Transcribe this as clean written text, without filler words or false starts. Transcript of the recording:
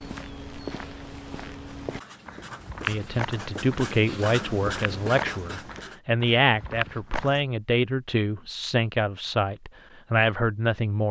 He attempted to duplicate White's work as a lecturer, and the act, after playing a date or two, sank out of sight, and I have heard nothing more